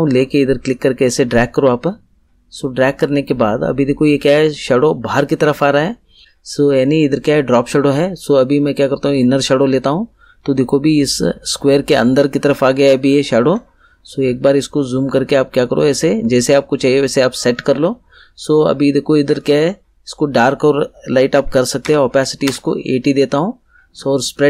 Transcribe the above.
लेके इधर क्लिक करके ऐसे ड्रैग करो आप। सो ड्रैग करने के बाद अभी देखो ये क्या है, शेडो बाहर की तरफ आ रहा है। सो यानी इधर क्या है, ड्रॉप शेडो है। सो अभी मैं क्या करता हूँ, इनर शेडो लेता हूँ। तो देखो भी इस स्क्वायर के अंदर की तरफ आ गया है अभी ये शेडो। सो एक बार इसको जूम करके आप क्या करो, ऐसे जैसे आपको चाहिए वैसे आप सेट कर लो। सो अभी देखो इधर क्या है, इसको डार्क और लाइट आप कर सकते हैं। ओपेसिटी इसको 80 देता हूँ। सो और स्प्रेड